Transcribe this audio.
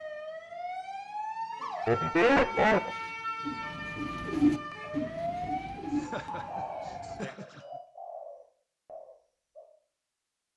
(no speech)